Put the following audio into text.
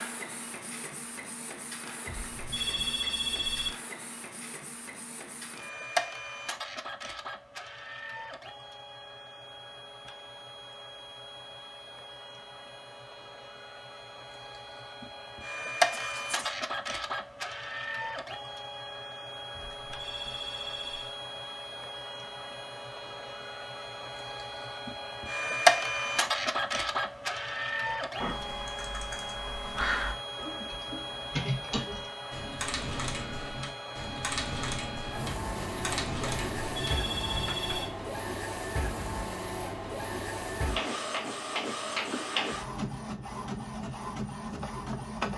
(no speech)